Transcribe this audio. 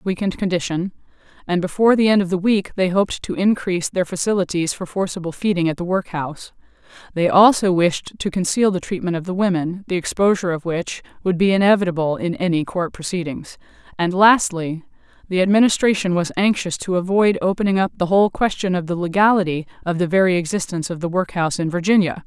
weakened condition, and before the end of the week they hoped to increase their facilities for forcible feeding at the workhouse. They also wished to conceal the treatment of the women, the exposure of which would be inevitable in any court proceedings. And lastly, the administration was anxious to avoid opening up the whole question of the legality of the very existence of the workhouse in Virginia.